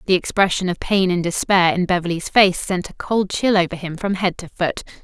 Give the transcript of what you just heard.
The expression of pain and despair in Beverly's face sent a cold chill over him from head to foot.